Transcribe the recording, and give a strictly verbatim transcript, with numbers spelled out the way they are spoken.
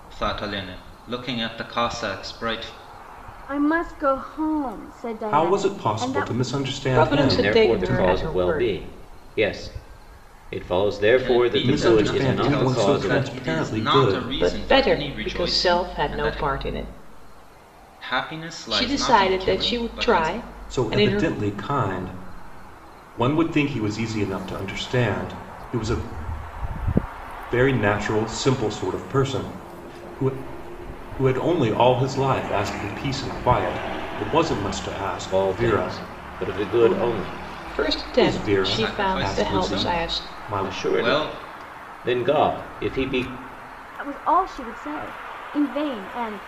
thought Alena, looking at the Cossacks bright. I must go home, said Diana. How was it possible to misunderstand him? And therefore the cause of well-being. Yes. It follows therefore that the village is not the cause of apparently good, but better, because self had no part in it. Happiness lies she decided that she would try. So evidently kind. One would think he was easy enough to understand. He was a very natural, simple sort of person, who, who had only all his life asked for peace and quiet. It wasn't much to ask. All Vera, things, but of the good only. First attempt, she found the help as I asked. My assured well, then God, if he be... That was all she would say, in vain, and